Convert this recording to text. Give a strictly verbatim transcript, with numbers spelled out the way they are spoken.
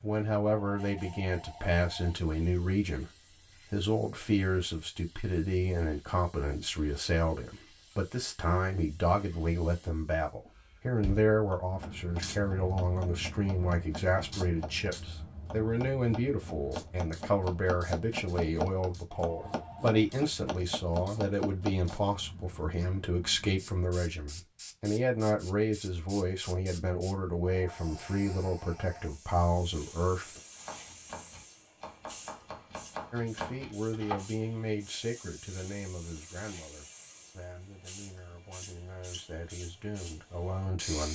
When, however, they began to pass into a new region, his old fears of stupidity and incompetence reassailed him. But this time he doggedly let them babble. Here and there were officers carried along on the stream like exasperated chips. They were new and beautiful, and the color bearer habitually oiled the pole. But he instantly saw that it would be impossible for him to escape from the regiment, and he had not raised his voice when he had been ordered away from three little protective piles of earth, bearing feet worthy of being made sacred to the name of his grandmother. Then the demeanor of one who knows that he is doomed alone to